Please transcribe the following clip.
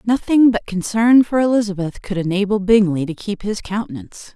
Nothing but concern for Elizabeth could enable Bingley to keep his countenance.